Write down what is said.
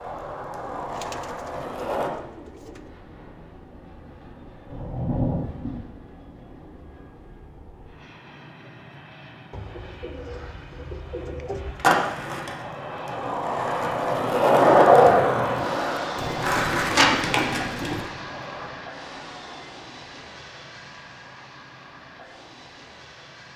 (no speech)